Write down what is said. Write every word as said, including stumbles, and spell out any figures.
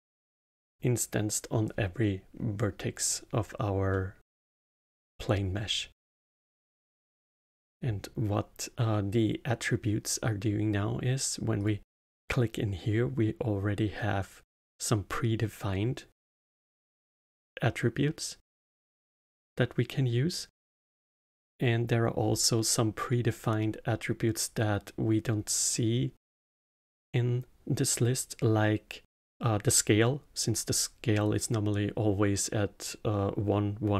instanced on every vertex of our plane mesh. And what uh, the attributes are doing now is when we click in here, we already have some predefined attributes that we can use. And there are also some predefined attributes that we don't see in this list, like uh, the scale, since the scale is normally always at uh, one, one,